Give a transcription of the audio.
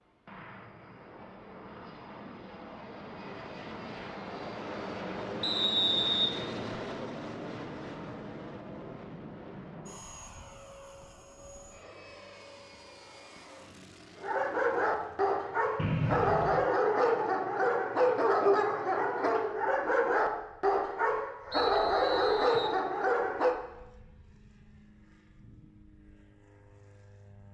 (no speech)